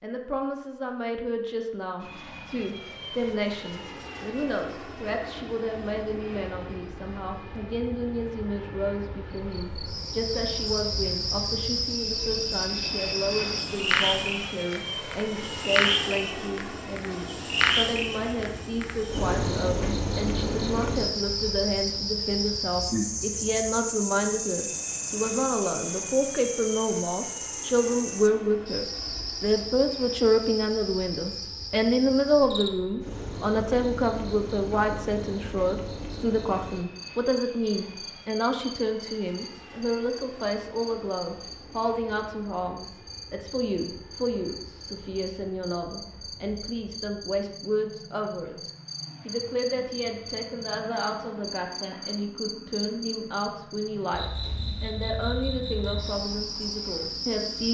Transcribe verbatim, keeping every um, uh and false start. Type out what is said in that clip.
And the promises I made her just now, too. Damnation. But who knows? Perhaps she would have made a new man of me, somehow. Again Dunia's image rose before him, just as she was when, after shooting the first time, she had lowered the revolver in terror and gazed blankly at me. So that he might have seized her twice over, and she would not have lifted a hand to defend herself if he had not reminded her. She was not alone. The four Cape Normal children were with her. The birds were chirruping under the window. And in the middle of the room, on a table covered with a white satin shroud, stood a coffin. What does it mean? And now she turned to him, her little face all aglow, holding out her arms. It's for you, for you, Sofia Semyonovna, and please don't waste words over it. He declared that he had taken the other out of the gutter and he could turn him out when he liked, and that only the finger of Providence visible had seized